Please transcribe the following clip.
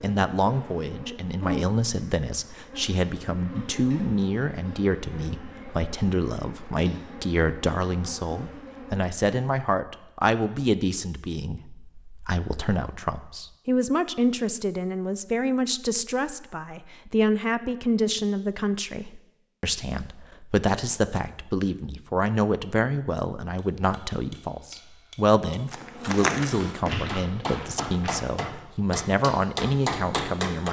In that long voyage, and in my illness at Venice, she had become too near and dear to me, my tender love, my dear darling soul, and I said in my heart, I will be a decent being. I will turn out trumps. He was much interested in and was very much distressed by the unhappy condition of the country. I understand, but that is the fact, believe me, for I know it very well, and I would not tell you false. Well then, you will easily comprehend that this being so, you must never on any account come near my